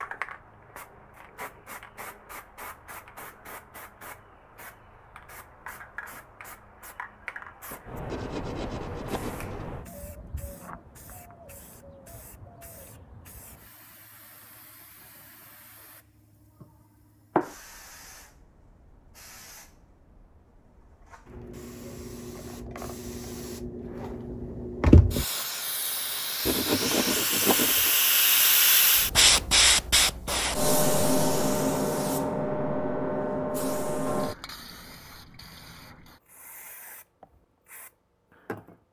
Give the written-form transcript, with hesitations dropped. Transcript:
(no speech)